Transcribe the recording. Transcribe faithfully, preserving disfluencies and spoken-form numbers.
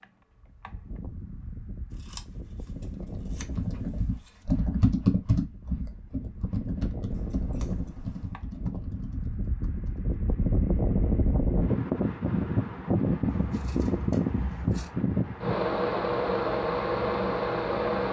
(no speech)